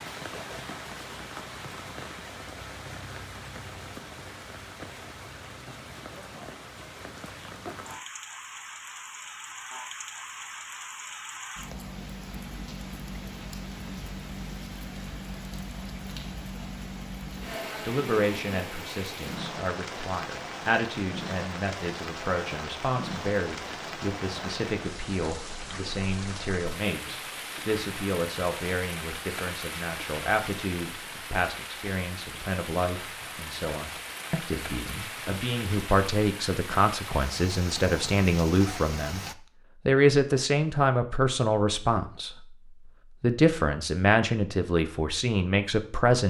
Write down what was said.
Deliberation and persistence are required. Attitudes and methods of approach and response vary with the specific appeal the same material makes. This appeal itself varying with difference of natural aptitude, past experience, and plan of life, and so on. Active being, a being who partakes of the consequences instead of standing aloof from them, there is at the same time a personal response. The difference, imaginatively foreseen, makes a present